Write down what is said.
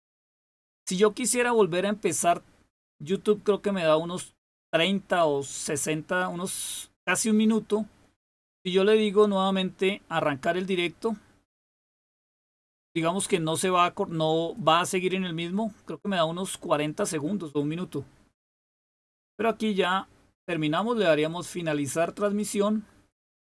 Si yo quisiera volver a empezar YouTube, creo que me da unos 30 o 60, casi un minuto. Si yo le digo nuevamente arrancar el directo, digamos que no va a seguir en el mismo, creo que me da unos 40 segundos o un minuto. Pero aquí ya terminamos, le daríamos finalizar transmisión